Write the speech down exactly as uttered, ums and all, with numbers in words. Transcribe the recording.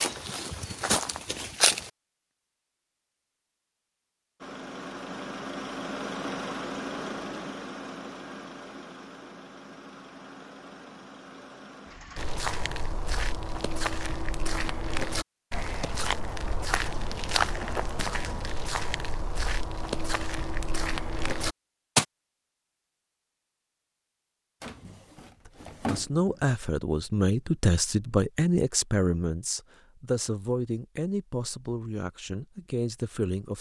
Thus no effort was made to test it by any experiments, thus avoiding any possible reaction against the feeling of